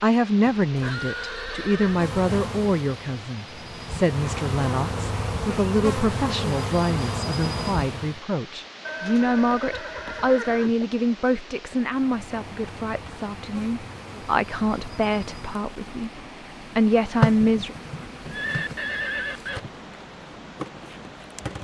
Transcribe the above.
"I have never named it to either my brother or your cousin," said Mr. Lennox, with a little professional dryness of implied reproach. "You know, Margaret, I was very nearly giving both Dixon and myself a good fright this afternoon. I can't bear to part with you, and yet I'm miserable."